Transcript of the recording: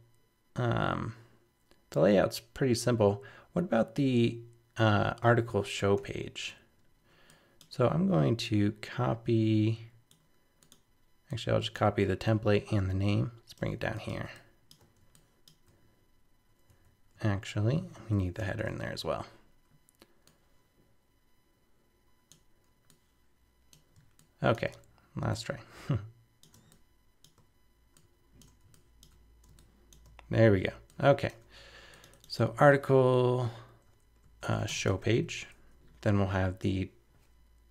The layout's pretty simple. What about the article show page? So I'm going to copy, actually I'll just copy the template and the name. Let's bring it down here. Actually, we need the header in there as well. Okay, last try. There we go. Okay, so article show page. Then we'll have the